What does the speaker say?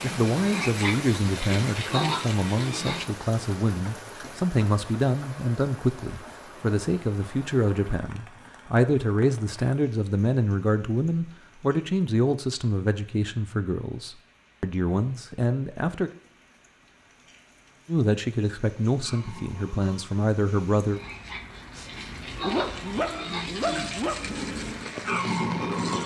If the wives of the leaders in Japan are to come from among such a class of women, something must be done, and done quickly, for the sake of the future of Japan, either to raise the standards of the men in regard to women, or to change the old system of education for girls. Dear ones, and after knew that she could expect no sympathy in her plans from either her brother